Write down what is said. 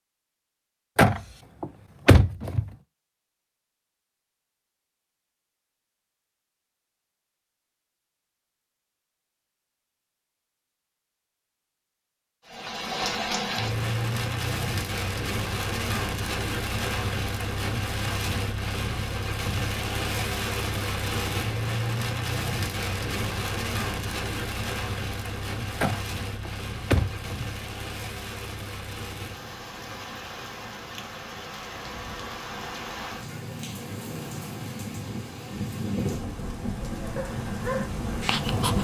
(no speech)